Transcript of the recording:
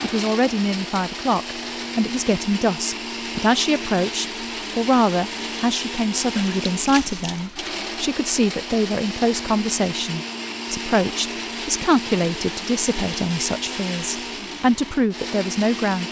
It was already nearly 5 o'clock, and it was getting dusk, but as she approached, or rather, as she came suddenly within sight of them, she could see that they were in close conversation. Its approach was calculated to dissipate any such fears, and to prove that there was no ground